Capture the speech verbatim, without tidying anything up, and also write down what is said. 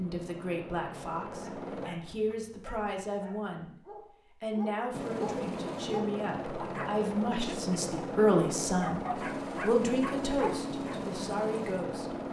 of the great black fox, and here's the prize I've won. And now for a drink to cheer me up. I've mushed since the early sun. We'll drink a toast to the sorry ghost